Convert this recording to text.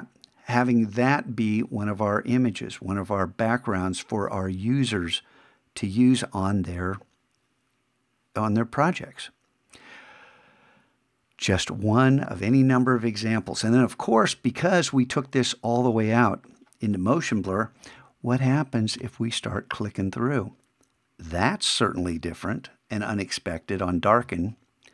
having that be one of our images, one of our backgrounds for our users to use on their projects. Just one of any number of examples. And then, of course, because we took this all the way out into motion blur, what happens if we start clicking through? That's certainly different and unexpected on darken